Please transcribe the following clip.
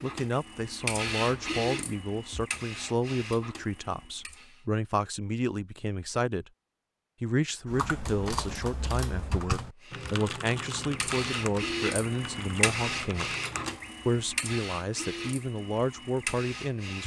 Looking up, they saw a large bald eagle circling slowly above the treetops. Running Fox immediately became excited. He reached the ridge of hills a short time afterward, and looked anxiously toward the north for evidence of the Mohawk camp. Whereas realized that even a large war party of enemies